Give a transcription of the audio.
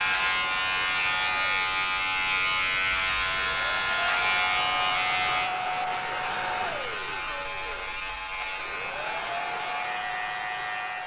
(no speech)